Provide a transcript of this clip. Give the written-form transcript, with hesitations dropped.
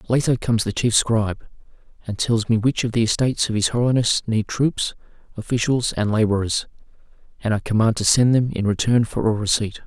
Later comes the chief scribe, and tells me which of the estates of His Holiness need troops, officials, and labourers, and I command to send them in return for a receipt.